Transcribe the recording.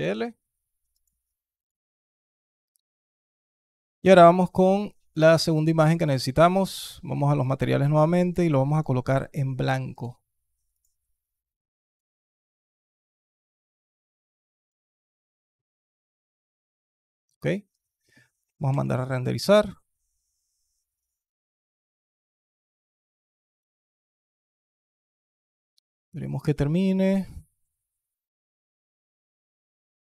SQL. Y ahora vamos con la segunda imagen que necesitamos. Vamos a los materiales nuevamente y lo vamos a colocar en blanco. Ok. Vamos a mandar a renderizar. Veremos que termine.